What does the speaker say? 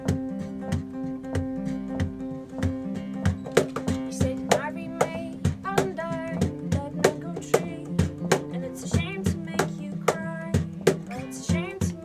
(no speech)